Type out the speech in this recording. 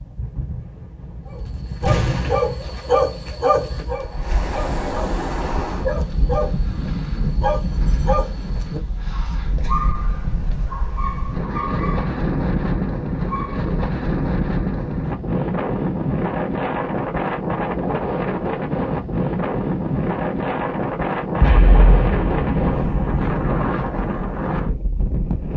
(no speech)